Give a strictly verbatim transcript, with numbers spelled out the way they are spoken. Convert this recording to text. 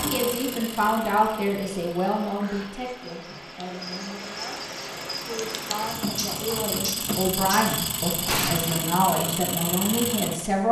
He has even found out there is a well-known detective by the name of who is found in the alien O'Brien, as we acknowledge that not only had several